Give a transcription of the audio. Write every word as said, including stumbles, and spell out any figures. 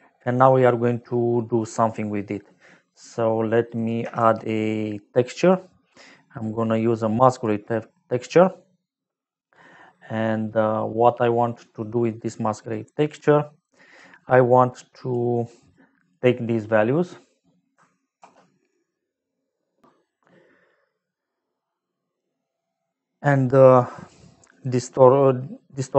and now we are going to do something with it. So let me add a texture. I'm gonna use a masquerade te texture, and uh, what I want to do with this masquerade texture, I want to take these values and uh, distort, distort